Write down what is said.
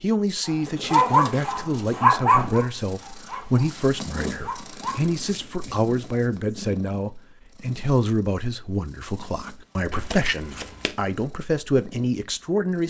He only sees that she is going back to the likeness of her better self when he first married her, and he sits for hours by her bedside now and tells her about his wonderful clock. My profession. I don't profess to have any extraordinary